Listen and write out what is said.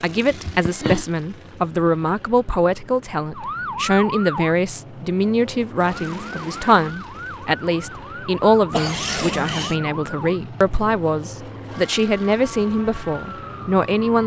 I give it as a specimen of the remarkable poetical talent shown in the various diminutive writings of this time, at least in all of them which I have been able to read. The reply was, that she had never seen him before, nor anyone